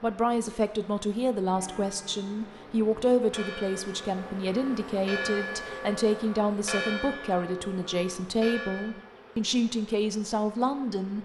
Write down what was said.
But Bryce affected not to hear the last question. He walked over to the place which Campany had indicated, and taking down the second book, carried it to an adjacent table. In shooting case in South London,